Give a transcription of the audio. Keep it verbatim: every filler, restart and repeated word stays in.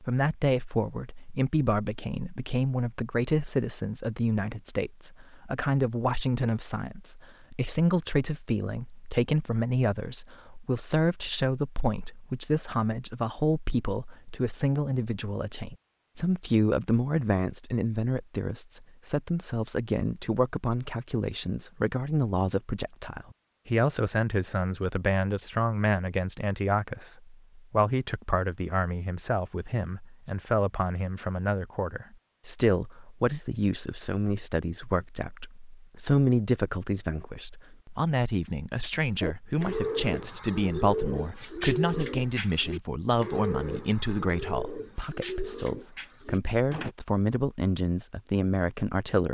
From that day forward, Impey Barbicane became one of the greatest citizens of the United States, a kind of Washington of science. A single trait of feeling, taken from many others, will serve to show the point which this homage of a whole people to a single individual attained. Some few of the more advanced and inveterate theorists set themselves again to work upon calculations regarding the laws of projectile. He also sent his sons with a band of strong men against Antiochus, while he took part of the army himself with him, and fell upon him from another quarter. Still, what is the use of so many studies worked out, so many difficulties vanquished? On that evening, a stranger, who might have chanced to be in Baltimore, could not have gained admission for love or money into the great hall. Pocket pistols, compared with the formidable engines of the American artillery.